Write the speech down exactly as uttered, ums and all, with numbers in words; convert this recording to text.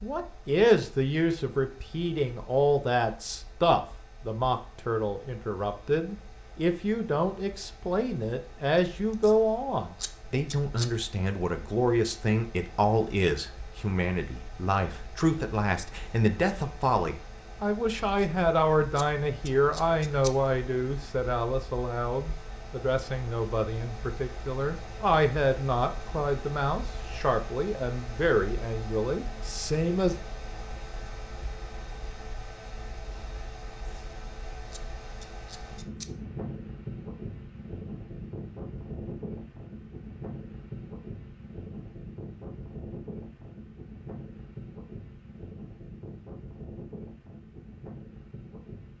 What is the use of repeating all that stuff, the Mock Turtle interrupted, if you don't explain it as you go on? They don't understand what a glorious thing it all is. Humanity, life, truth at last, and the death of folly. I wish I had our Dinah here, I know I do, said Alice aloud, addressing nobody in particular. I had not, cried the mouse, sharply and very angrily. Same as...